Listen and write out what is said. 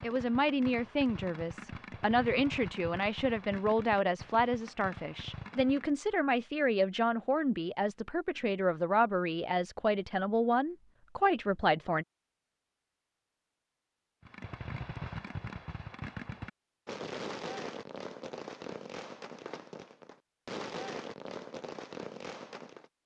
It was a mighty near thing, Jervis. Another inch or two and I should have been rolled out as flat as a starfish. Then you consider my theory of John Hornby as the perpetrator of the robbery as quite a tenable one? Quite, replied Thornton.